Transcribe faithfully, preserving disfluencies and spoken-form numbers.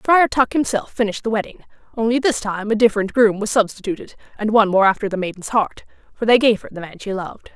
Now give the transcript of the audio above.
Friar Tuck himself finished the wedding, only this time a different groom was substituted, and one more after the maiden's heart, for they gave her the man she loved.